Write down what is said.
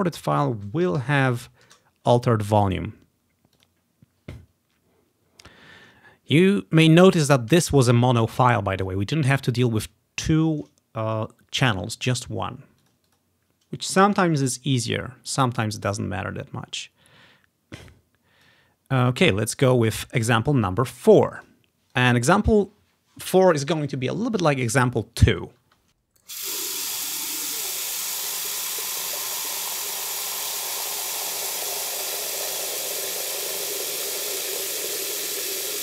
exported file will have altered volume. You may notice that this was a mono file, by the way. We didn't have to deal with two channels, just one, which sometimes is easier. Sometimes it doesn't matter that much. Okay, let's go with example number 4. And example 4 is going to be a little bit like example 2.